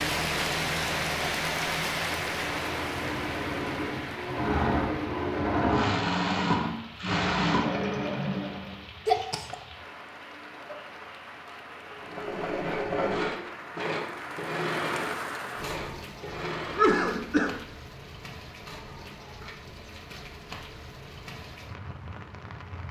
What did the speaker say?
(no speech)